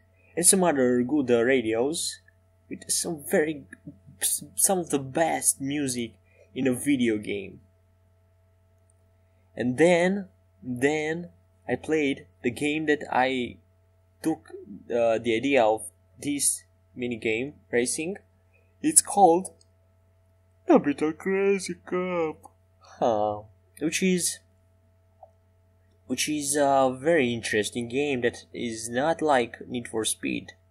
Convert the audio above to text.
and some other good radios with some of the best music in a video game. And then I played the game that I took the idea of this minigame racing. It's called Nobita Crazy Cup, which is a very interesting game that is not like Need for Speed.